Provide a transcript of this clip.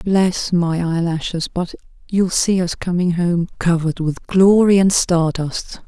Bless my eyelashes, but you'll see us coming home covered with glory and stardust.